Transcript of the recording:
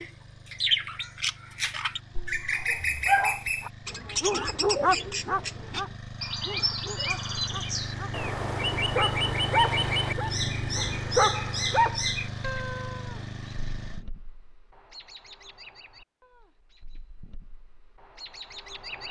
(no speech)